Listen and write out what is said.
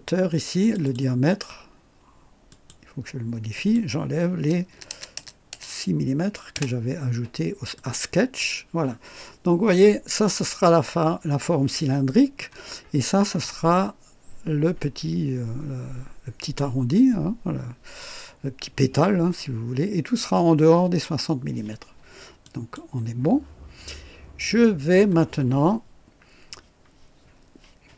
Ici, le diamètre, il faut que je le modifie, j'enlève les 6 mm que j'avais ajouté à Sketch. Voilà. Donc vous voyez, ça ce sera la forme cylindrique, et ça ce sera le petit arrondi, hein, voilà, le petit pétale, hein, si vous voulez, et tout sera en dehors des 60 mm. Donc on est bon. Je vais maintenant